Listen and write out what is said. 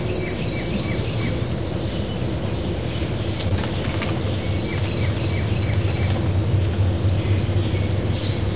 (no speech)